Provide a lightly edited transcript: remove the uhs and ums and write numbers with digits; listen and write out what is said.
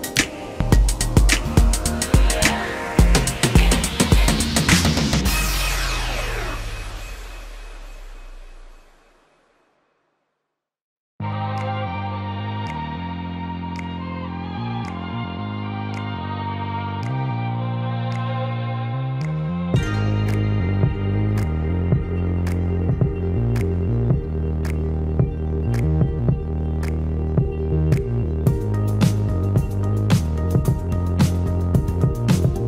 (no speech)